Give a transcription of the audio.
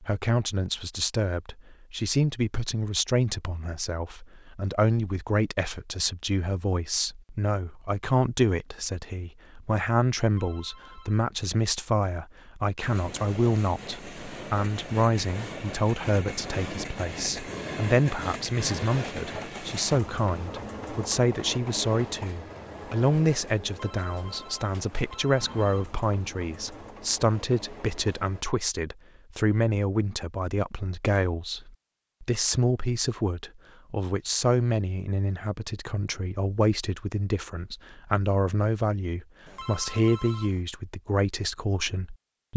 Her countenance was disturbed. She seemed to be putting a restraint upon herself, and only with great effort to subdue her voice. "No, I can't do it," said he. "My hand trembles. The match has missed fire. I cannot, I will not." And, rising, he told Herbert to take his place. And then perhaps Mrs. Mumford—she's so kind—would say that she was sorry too. Along this edge of the downs stands a picturesque row of pine trees, stunted, bittered, and twisted through many a winter by the upland gales. This small piece of wood, of which so many in an inhabited country are wasted with indifference and are of no value, must here be used with the greatest caution.